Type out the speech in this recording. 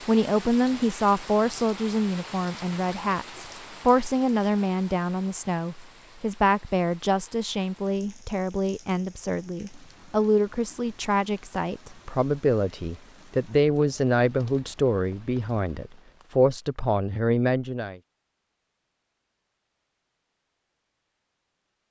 When he opened them he saw 4 soldiers in uniform and red hats, forcing another man down on the snow, his back bare, just as shamefully, terribly, and absurdly. A ludicrously tragic sight. Probability that there was a neighborhood story behind it forced upon her imagination.